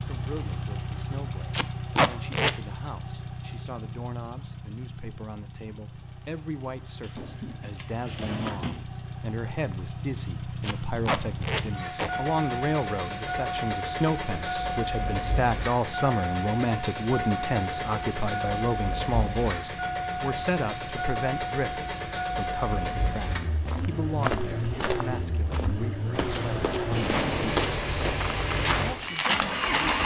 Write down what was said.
So brilliant was the snow glare. When she entered the house, she saw the doorknobs, the newspaper on the table, every white surface as dazzling mauve, and her head was dizzy in the pyrotechnic dimness. Along the railroad, the sections of snow fence, which had been stacked all summer in romantic wooden tents occupied by roving small boys, were set up to prevent drifts from covering the track. He belonged there, masculine in reefer and sweater, under the boots. All she did